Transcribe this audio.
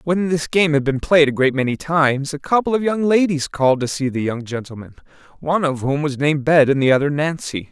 When this game had been played a great many times, a couple of young ladies called to see the young gentleman, one of whom was named Bet and the other Nancy.